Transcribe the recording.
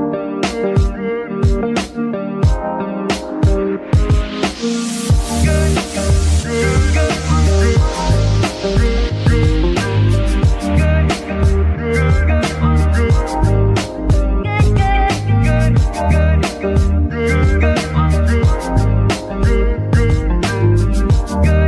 (no speech)